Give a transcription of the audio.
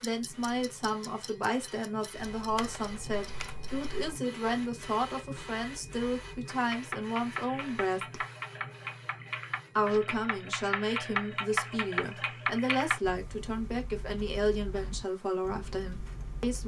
Then smiled some of the bystanders, and the Halsson said, "Good is it when the thought of a friend still betimes in one's own breast. Our coming shall make him the speedier, and the less like to turn back if any alien band shall follow after him."